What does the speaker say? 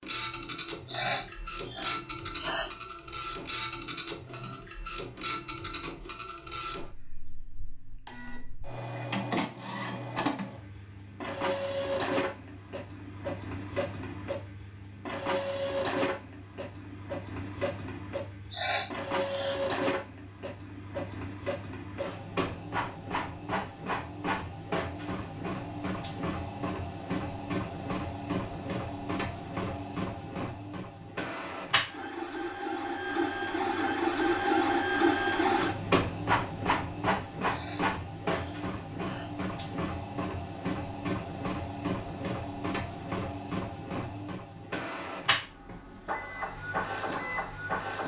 (no speech)